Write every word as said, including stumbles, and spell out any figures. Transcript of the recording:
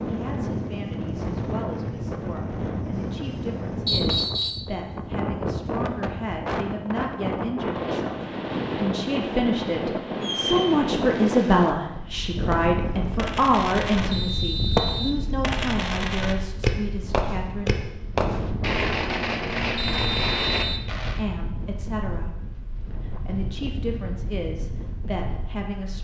He has his vanities as well as Miss Thorpe, and the chief difference is that, having a stronger head, they have not yet injured themselves. When she had finished it, "So much for Isabella," she cried, "and for all our intimacy. Lose no time, my dearest, sweetest Catherine. Am, et cetera" And the chief difference is that, having a